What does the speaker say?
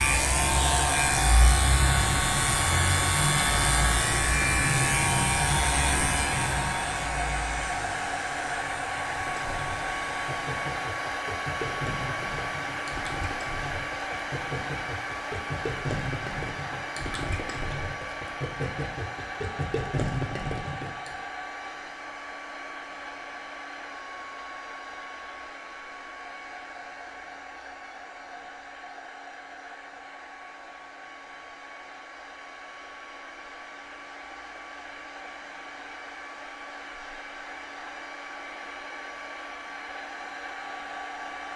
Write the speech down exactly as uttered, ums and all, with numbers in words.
(no speech)